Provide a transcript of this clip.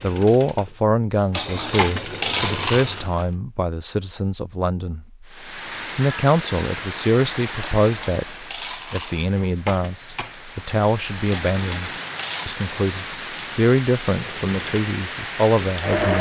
The roar of foreign guns was heard for the first time by the citizens of London. In the council it was seriously proposed that, if the enemy advanced, the tower should be abandoned. This was concluded, very different from the treaties which Oliver had